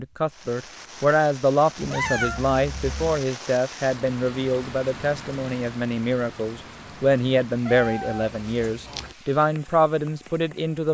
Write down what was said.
Cuthbert, whereas the loftiness of his life before his death had been revealed by the testimony of many miracles when he had been buried 11 years, divine Providence put it into the